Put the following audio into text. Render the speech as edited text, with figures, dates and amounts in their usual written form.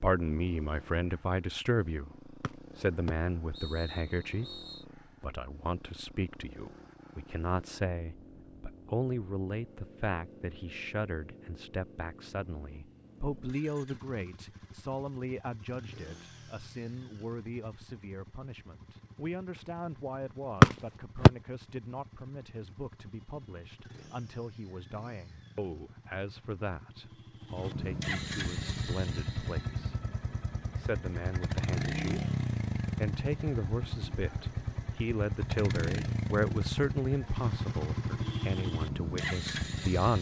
"Pardon me, my friend, if I disturb you," said the man with the red handkerchief, "but I want to speak to you." We cannot say, but only relate the fact that he shuddered and stepped back suddenly. Pope Leo the Great solemnly adjudged it a sin worthy of severe punishment. We understand why it was that Copernicus did not permit his book to be published until he was dying. "Oh, as for that, I'll take you to a splendid place," said the man with the handkerchief, and taking the horse's bit, he led the tilbury where it was certainly impossible for anyone to witness beyond